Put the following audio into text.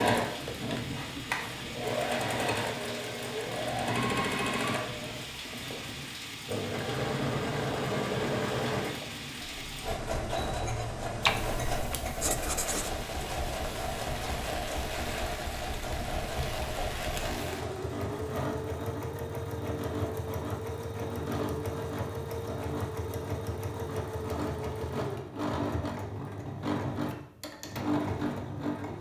(no speech)